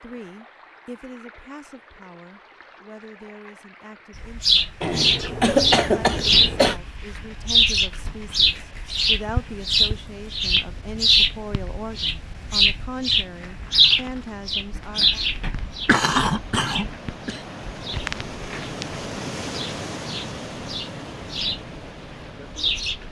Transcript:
3. If it is a passive power, whether there is an active intellect, itself is retentive of species, without the association of any corporeal organ. On the contrary, phantasms are...